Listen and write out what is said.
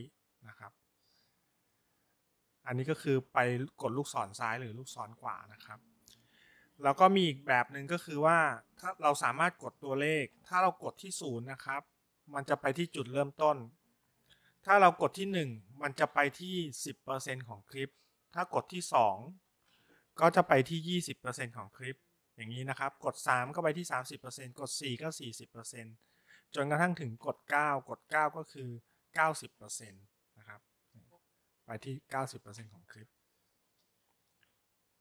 นะครับอันนี้ก็คือไปกดลูกศรซ้ายหรือลูกศรขวานะครับแล้วก็มีอีกแบบหนึ่งก็คือว่าถ้าเราสามารถกดตัวเลขถ้าเรากดที่0นะครับมันจะไปที่จุดเริ่มต้นถ้าเรากดที่1มันจะไปที่ 10% ของคลิปถ้ากดที่2ก็จะไปที่ 20% ของคลิปอย่างนี้นะครับกด3ก็ไปที่ 30% กด4ก็ 40% จนกระทั่งถึงกด9กด9ก็คือ 90% นะครับไปที่ 90% ของคลิป